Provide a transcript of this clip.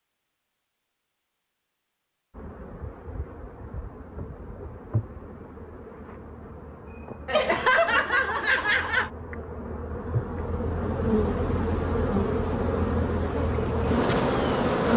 (no speech)